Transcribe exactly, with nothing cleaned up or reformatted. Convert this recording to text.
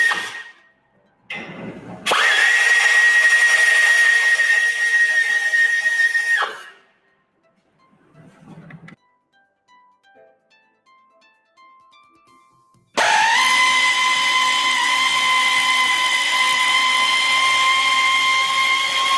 (no speech)